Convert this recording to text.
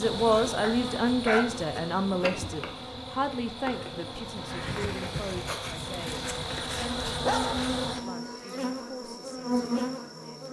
As it was, I lived ungazed at and unmolested. Hardly thank the pittance of food and clothes which I gave.